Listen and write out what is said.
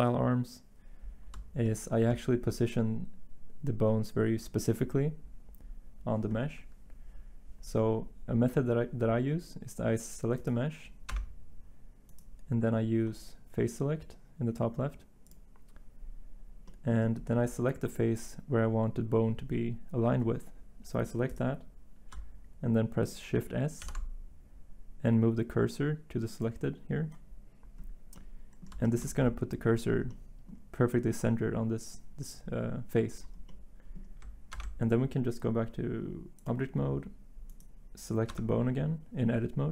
arms is I actually position the bones very specifically on the mesh. So a method that I use is that I select the mesh, and then I use face select in the top left, and then I select the face where I want the bone to be aligned with. So I select that and then press Shift S and move the cursor to the selected here, and this is going to put the cursor perfectly centered on this face. And then we can just go back to object mode, select the bone again in edit mode,